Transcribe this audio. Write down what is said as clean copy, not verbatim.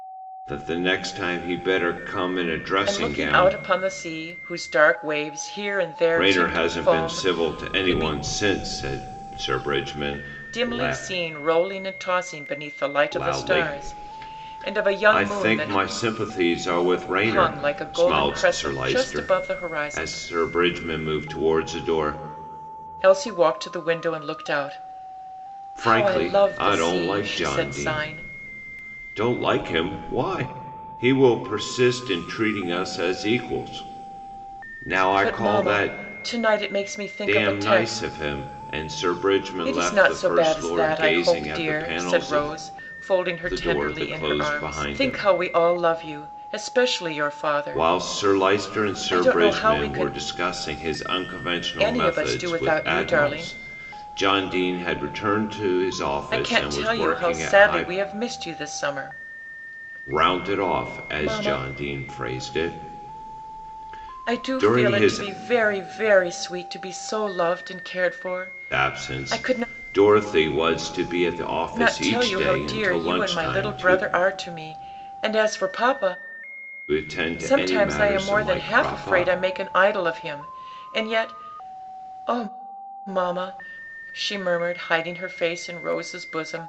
that the next time he'd better come in a dressing gown. Out upon the sea, whose dark waves here and there Raynor hasn't been civil to anyone since, said Sir Bridgman, dimly seen rolling and tossing beneath the light of the stars, and of a young moon. I think my sympathies are with Raynor, hung like a golden crescent just above the horizon. As Sir Bridgman moved towards the door, Elsie walked to the window and looked out. Frankly, I don't like John Dean. Don't like him? Why? He will persist in treating us as equals. Now I call that tonight it makes me think damn of a nice of him. And Sir Bridgman left the First Lord gazing at the panels said Rose, folding her tenderly in her arms. Think how we all love you, especially your father. While Sir Leicester and Sir Bridgman were discussing his unconventional methods with admirals, John Dean had returned to his office and was working at I can't tell you how sadly we have missed you this summer. Rounded off, as Mama, John Dean phrased it. I do feel it to be very, very sweet to be so loved and cared for. Absence. I could not. Dorothy was to be at the office each day until lunchtime. Not tell you how dear you and my little brother are to me. And as for Papa, sometimes I am more than half afraid I make an idol of him. And yet, oh, Mama, she murmured, hiding her face in Rose's bosom.